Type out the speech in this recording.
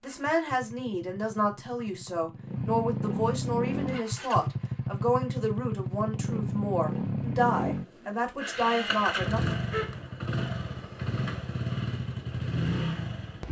This man has need, and does not tell you so, nor with the voice, nor even in his thought, of going to the root of one truth more. Die, and that which dieth not, or nothing.